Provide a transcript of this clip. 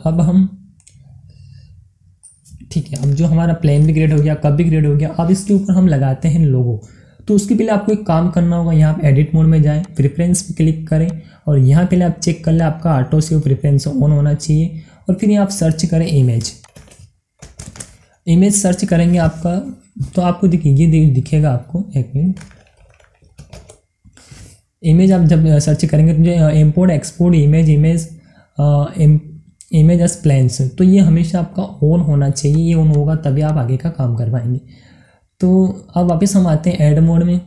अब हम ठीक है, अब जो हमारा प्लेन भी क्रिएट हो गया, कप भी क्रिएट हो गया, अब इसके ऊपर हम लगाते हैं लोगो। तो उसके पहले आपको एक काम करना होगा, यहाँ पे एडिट मोड में जाएं, प्रेफरेंस पे क्लिक करें और यहाँ पहले आप चेक कर लें आपका ऑटो सेव प्रेफरेंस ऑन होना चाहिए। और फिर यहाँ आप सर्च करें इमेज सर्च करेंगे आपका, तो आपको देखिए ये दिखेगा आपको। एक मिनट, इमेज आप जब सर्च करेंगे तो जो import export image as planes, तो ये हमेशा आपका ऑन होना चाहिए। ये ऑन होगा तभी आप आगे का काम कर पाएंगे। तो अब वापस हम आते हैं ऐड मोड में।